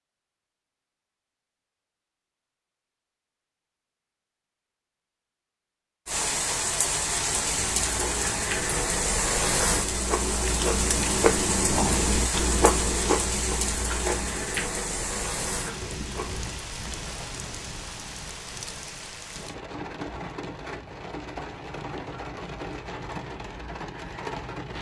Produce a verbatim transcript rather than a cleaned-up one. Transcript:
(no speech)